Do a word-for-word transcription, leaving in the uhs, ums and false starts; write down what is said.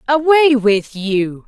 Away with you!